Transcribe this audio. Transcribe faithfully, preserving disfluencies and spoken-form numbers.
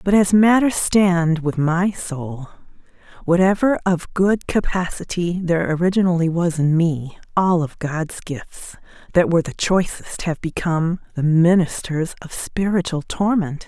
But as matters stand with my soul, whatever of good capacity there originally was in me, all of God's gifts that were the choicest have become the ministers of spiritual torment.